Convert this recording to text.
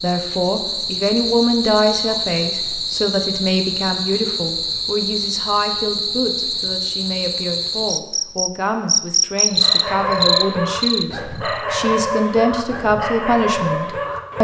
Therefore, if any woman dyes her face so that it may become beautiful, or uses high-heeled boots so that she may appear tall, or garments with strings to cover her wooden shoes, she is condemned to capital punishment.